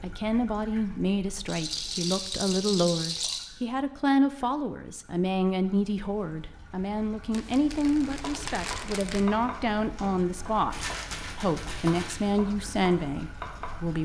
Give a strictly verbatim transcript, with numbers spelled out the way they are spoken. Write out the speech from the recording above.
I ken a body made a strike, he looked a little lord. He had a clan of followers, amang a needy horde. A man looking anything but respect would have been knocked down on the spot. Hope the next man you sandbag will be